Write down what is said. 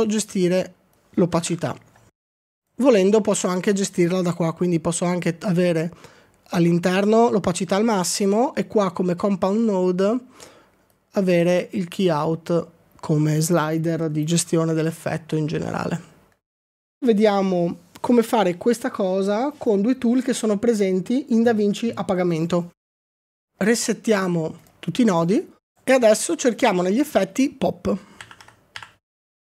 gestire l'opacità. Volendo posso anche gestirla da qua, quindi posso anche avere all'interno l'opacità al massimo e qua come compound node avere il keyout come slider di gestione dell'effetto in generale. Vediamo come fare questa cosa con due tool che sono presenti in DaVinci a pagamento. Resettiamo tutti i nodi e adesso cerchiamo negli effetti pop.